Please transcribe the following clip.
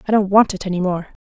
I don't want it anymore.